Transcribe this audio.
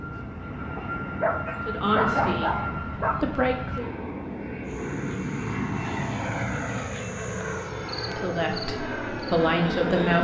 Good honesty. The breakthrough. Collect the lines of the mouth.